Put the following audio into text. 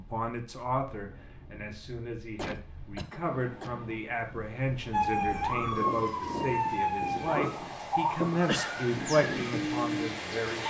upon its author, and as soon as he had recovered from the apprehensions entertained about the safety of his life, he commenced reflecting upon this very